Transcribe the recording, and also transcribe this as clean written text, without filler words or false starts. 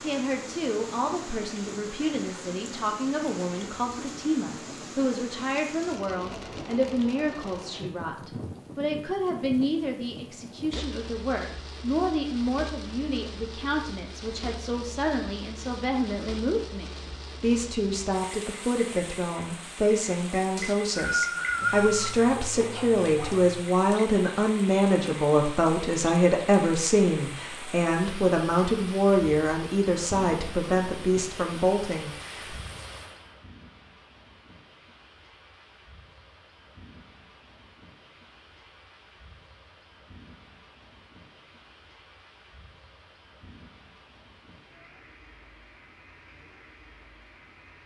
He had heard, too, all the persons of repute in the city talking of a woman called Fatima, who was retired from the world, and of the miracles she wrought. But it could have been neither the execution of the work, nor the immortal beauty of the countenance which had so suddenly and so vehemently moved me. These two stopped at the foot of the throne, facing Ban Croesus. I was strapped securely to as wild and unmanageable a thoat as I had ever seen, and, with a mounted warrior on either side to prevent the beast from bolting,